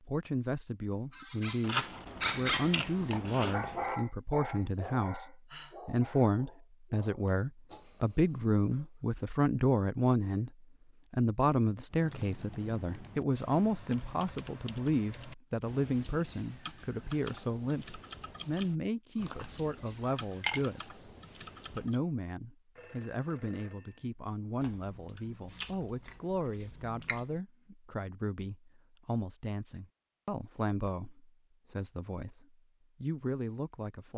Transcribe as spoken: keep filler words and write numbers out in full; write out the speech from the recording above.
Porch and vestibule, indeed, were unduly large in proportion to the house, and formed, as it were, a big room with the front door at one end, and the bottom of the staircase at the other. It was almost impossible to believe that a living person could appear so limp. Men may keep a sort of level of good, but no man has ever been able to keep on one level of evil. "Oh, it's glorious, godfather!" cried Ruby, almost dancing. "Well, Flambeau," says the voice, "you really look like a fly."